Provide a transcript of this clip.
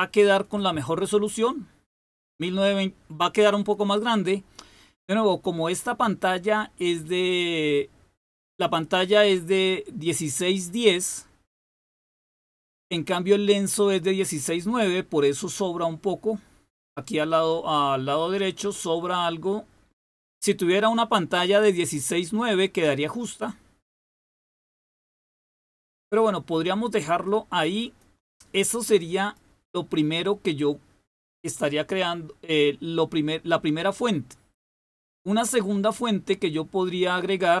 a quedar con la mejor resolución. 1920 va a quedar un poco más grande. De nuevo, como esta pantalla es de... La pantalla es de 16:10. En cambio el Lenso es de 16:9. Por eso sobra un poco. Aquí al lado derecho sobra algo. Si tuviera una pantalla de 16:9 quedaría justa. Pero bueno, podríamos dejarlo ahí. Eso sería lo primero que yo estaría creando. La primera fuente. Una segunda fuente que yo podría agregar